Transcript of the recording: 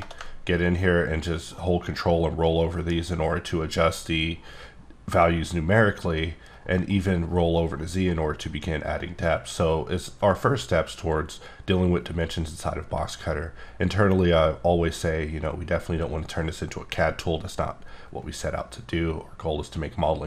get in here and just hold control and roll over these in order to adjust the values numerically, and even roll over to Z in order to begin adding depth. So it's our first steps towards dealing with dimensions inside of Boxcutter. Internally, I always say, we definitely don't want to turn this into a CAD tool. That's not what we set out to do. Our goal is to make modeling